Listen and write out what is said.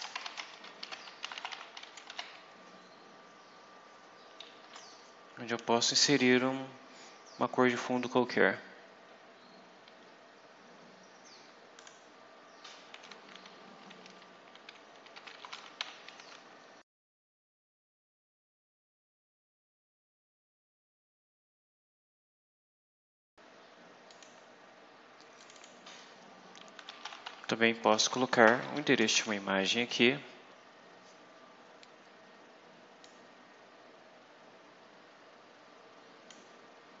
onde eu posso inserir uma cor de fundo qualquer. Também posso colocar o endereço de uma imagem aqui.